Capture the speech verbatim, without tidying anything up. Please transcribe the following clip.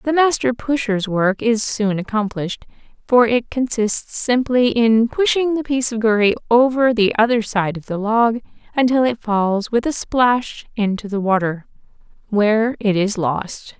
The master pusher's work is soon accomplished, for it consists simply in pushing the piece of guri over the other side of the log until it falls with a splash into the water, where it is lost.